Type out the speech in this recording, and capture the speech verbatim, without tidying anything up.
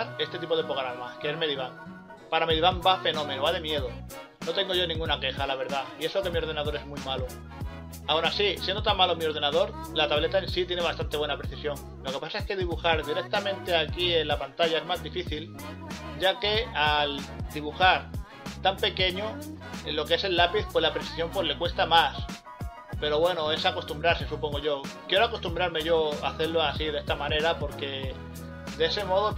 este tipo de Pokémon, que es Medivan. Para Medivan va fenómeno, va de miedo. No tengo yo ninguna queja, la verdad. Y eso que mi ordenador es muy malo. Aún así, siendo tan malo mi ordenador, la tableta en sí tiene bastante buena precisión. Lo que pasa es que dibujar directamente aquí en la pantalla es más difícil, ya que al dibujar tan pequeño, en lo que es el lápiz, pues la precisión pues le cuesta más. Pero bueno, es acostumbrarse, supongo yo. Quiero acostumbrarme yo a hacerlo así, de esta manera, porque de ese modo